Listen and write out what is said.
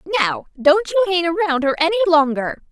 Now, don't you hang around her any longer.